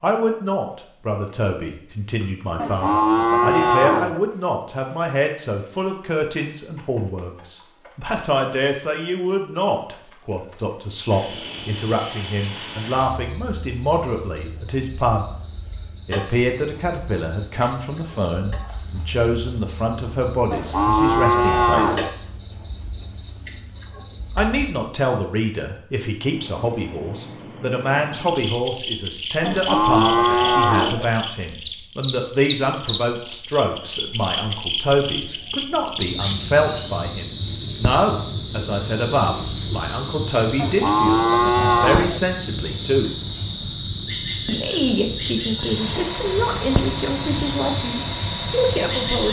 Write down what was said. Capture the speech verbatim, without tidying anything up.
I would not, brother Toby, continued my father, I declare I would not have my head so full of curtains and hornworks. That I dare say you would not, quoth Doctor Slop, interrupting him, and laughing most immoderately at his pun. It appeared that a caterpillar had come from the fern and chosen the front of her bodice as his resting place. I need not tell the reader, if he keeps a hobby horse, that a man's hobby horse is as tender a part as he has about him, and that these unprovoked strokes at my Uncle Toby's could not be unfelt by him. No, as I said above, my Uncle Toby did feel them, and very sensibly too. Me, he concluded, this will not interest young creatures like you. Do you hear, Papa?